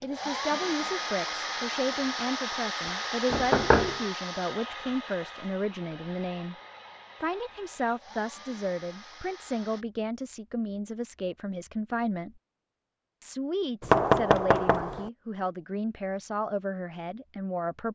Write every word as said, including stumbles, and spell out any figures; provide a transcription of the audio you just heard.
It is this double use of bricks for shaping and for pressing that has led to the confusion about which came first in originating the name. Finding himself thus deserted, Prince Zingle began to seek a means of escape from his confinement. "Sweet," said a lady monkey who held a green parasol over her head and wore a purple